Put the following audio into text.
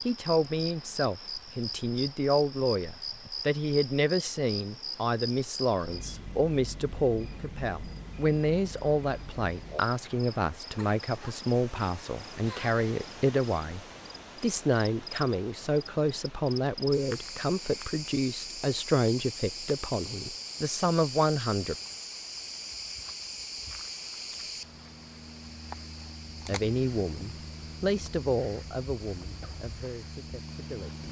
"He told me himself," continued the old lawyer, "that he had never seen either Miss Lawrence or Mr. Paul Capel. When there's all that plate asking of us to make up a small parcel and carry it away," this name coming so close upon that word comfort produced a strange effect upon him, "the sum of 100 of any woman, least of all of a woman of her susceptibility,